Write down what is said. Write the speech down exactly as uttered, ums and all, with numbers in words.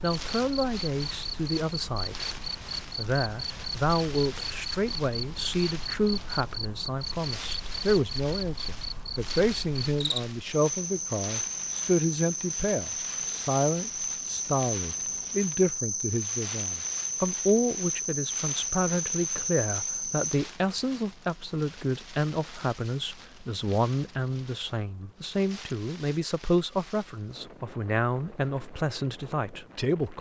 Now turn thy gaze to the other side. There thou wilt straightway see the true happiness I promised. There was no answer, but facing him on the shelf of the car stood his empty pail, silent, stolid, indifferent to his bravado. On all which it is transparently clear that the essence of absolute good and of happiness is one and the same. The same, too, may be supposed of reverence, of renown, and of pleasant delight. Table